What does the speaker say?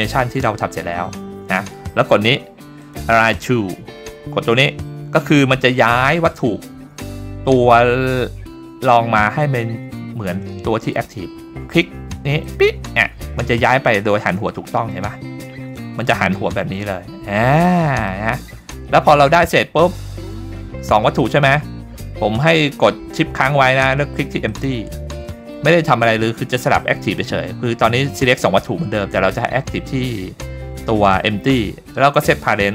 animation ที่เราทำเสร็จแล้วนะแล้วกดนี้ align to กดตัวนี้ก็คือมันจะย้ายวัตถุตัวลองมาให้มันเหมือนตัวที่ active คลิกนี้ปิ๊บมันจะย้ายไปโดยหันหัวถูกต้องเห็นไหมมันจะหันหัวแบบนี้เลยนะแล้วพอเราได้เสร็จปุ๊บ2วัตถุใช่ไหมผมให้กดชิปค้างไว้นะแล้วคลิกที่ empty ไม่ได้ทำอะไรเลยคือจะสลับ active เฉยคือตอนนี้ select 2วัตถุเหมือนเดิมแต่เราจะ active ที่ตัว empty แล้วก็ set parent